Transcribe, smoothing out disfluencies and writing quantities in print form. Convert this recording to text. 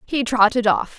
He trotted off.